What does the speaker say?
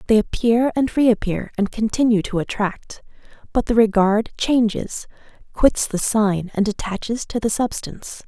They appear and reappear and continue to attract, but the regard changes, quits the sign and attaches to the substance.